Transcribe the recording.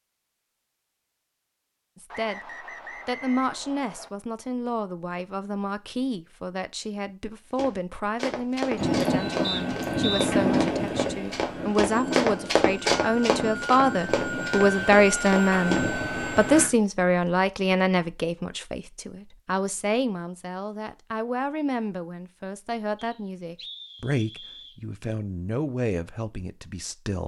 Instead, that the Marchioness was not in law the wife of the Marquis, for that she had before been privately married to the gentleman she was so much attached to, and was afterwards a traitor only to her father, who was a very stern man. But this seems very unlikely, and I never gave much faith to it. I was saying, Mamselle, that I well remember when first I heard that music. Brake, you have found no way of helping it to be still.